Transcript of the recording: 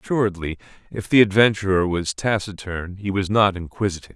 Assuredly, if the adventurer was taciturn, he was not inquisitive.